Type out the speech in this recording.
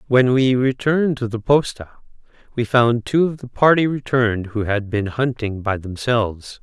When we returned to the posta, we found 2 of the party returned who had been hunting by themselves.